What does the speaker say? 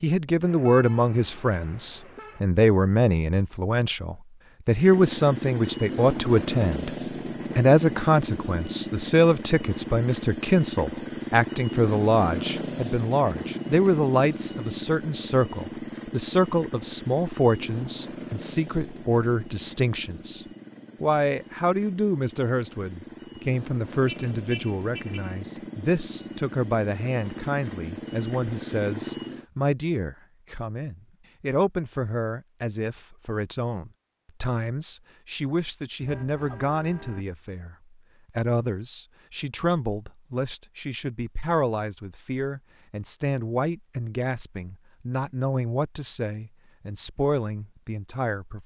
He had given the word among his friends, and they were many and influential, that here was something which they ought to attend, and as a consequence the sale of tickets by Mr. Kinsale, acting for the lodge, had been large. They were the lights of a certain circle, the circle of small fortunes and secret order distinctions. "Why, how do you do, Mr. Hurstwood?" came from the first individual recognized. This took her by the hand kindly, as one who says, "My dear, come in." It opened for her as if for its own. At times she wished that she had never gone into the affair. At others she trembled lest she should be paralyzed with fear and stand white and gasping, not knowing what to say, and spoiling the entire performance.